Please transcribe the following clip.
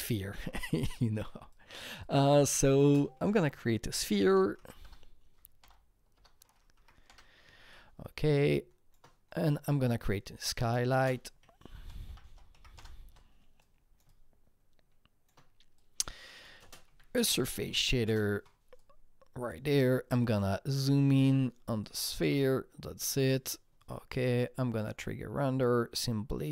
sphere, you know. So I'm gonna create a sphere. Okay, and I'm gonna create a skylight. A surface shader right there. I'm gonna zoom in on the sphere. That's it. Okay, I'm gonna trigger render simply.